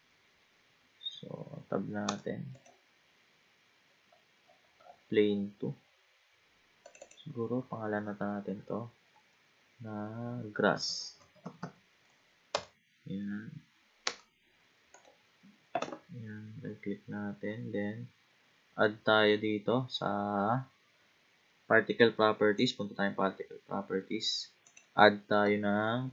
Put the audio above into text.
So, tab natin. Plane 2. Siguro, pangalan natin to na grass. Yan. Yan. Right-click natin. Then, add tayo dito sa particle properties. Punta tayong particle properties. Add tayo ng